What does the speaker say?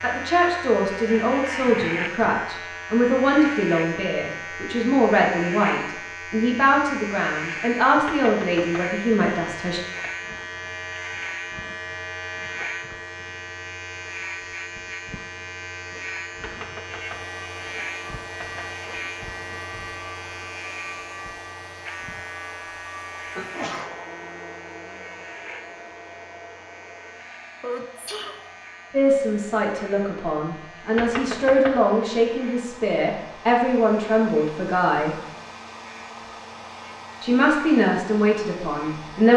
At the church door stood an old soldier with a crutch, and with a wonderfully long beard, which was more red than white, and he bowed to the ground and asked the old lady whether he might dust her shoes. Fearsome sight to look upon, and as he strode along shaking his spear, everyone trembled for Guy. She must be nursed and waited upon, and then